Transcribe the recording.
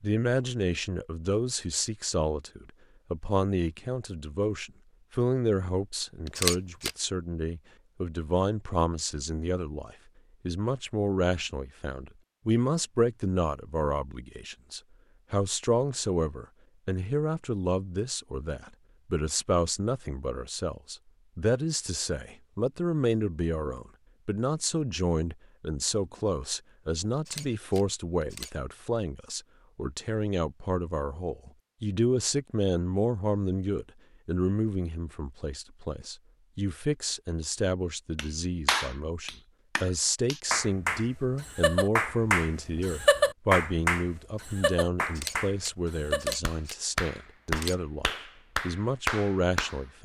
The imagination of those who seek solitude upon the account of devotion, filling their hopes and courage with certainty of divine promises in the other life, is much more rationally founded. We must break the knot of our obligations, how strong soever, and hereafter love this or that, but espouse nothing but ourselves. That is to say, let the remainder be our own, but not so joined and so close as not to be forced away without flaying us or tearing out part of our whole. You do a sick man more harm than good in removing him from place to place. You fix and establish the disease by motion, as stakes sink deeper and more firmly into the earth by being moved up and down in the place where they are designed to stand. In the other life is much more rationally